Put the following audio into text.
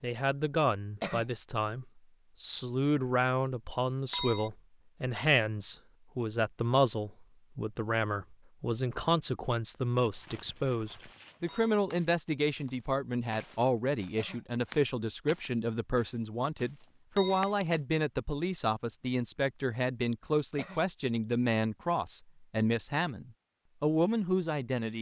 They had the gun by this time slewed round upon the swivel, and Hans, who was at the muzzle with the rammer, was in consequence the most exposed. The Criminal Investigation Department had already issued an official description of the persons wanted, for while I had been at the police office the inspector had been closely questioning the man Cross and Miss Hammond, a woman whose identity